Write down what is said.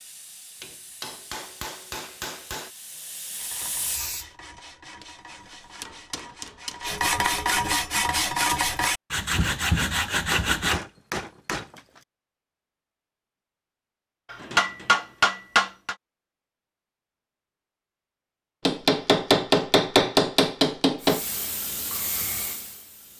(no speech)